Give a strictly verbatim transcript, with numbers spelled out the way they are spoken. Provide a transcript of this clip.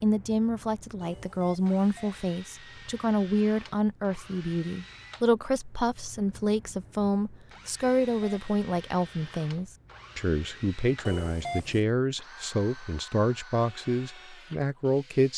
In the dim reflected light, the girl's mournful face took on a weird, unearthly beauty. Little crisp puffs and flakes of foam scurried over the point like elfin things. Who patronized the chairs, soap and starch boxes, mackerel kits,